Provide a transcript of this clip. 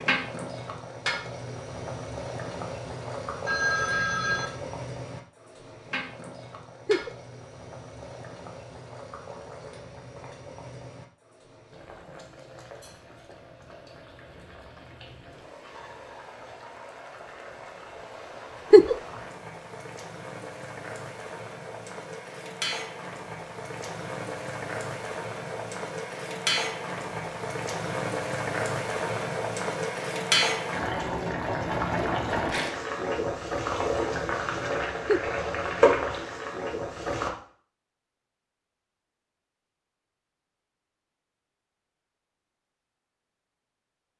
(no speech)